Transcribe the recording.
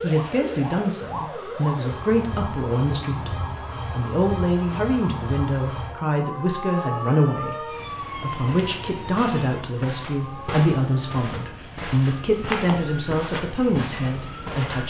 He had scarcely done so, when there was a great uproar in the street, and the old lady, hurrying to the window, cried that Whisker had run away, upon which Kit darted out to the rescue, and the others followed, and that Kit presented himself at the pony's head and touched